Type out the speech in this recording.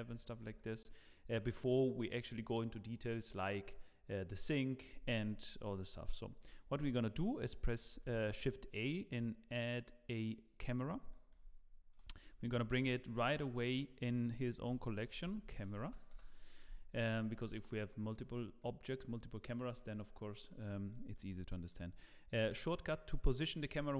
and stuff like this before we actually go into details like the sync and all the stuff. So what we're going to do is press Shift A and add a camera. We're going to bring it right away in his own collection, camera. Because if we have multiple objects, multiple cameras, then of course it's easy to understand. Shortcut to position the camera